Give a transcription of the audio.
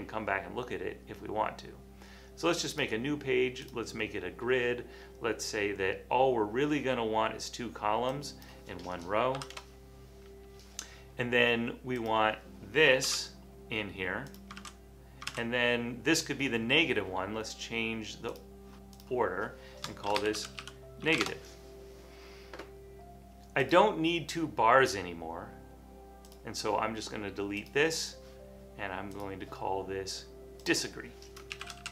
and come back and look at it if we want to. So let's just make a new page. Let's make it a grid. Let's say that all we're really going to want is 2 columns in 1 row. And then we want this in here. And then this could be the negative one. Let's change the order and call this negative. I don't need 2 bars anymore. And so I'm just going to delete this, and I'm going to call this disagree.